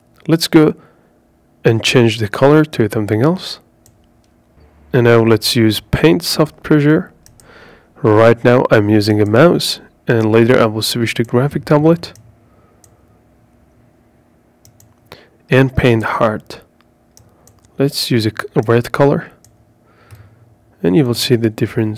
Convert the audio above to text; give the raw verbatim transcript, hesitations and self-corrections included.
Let's go and change the color to something else. And now let's use Paint Soft Pressure. Right now I'm using a mouse, and later I will switch to graphic tablet. And Paint Hard. Let's use a red color. And you will see the difference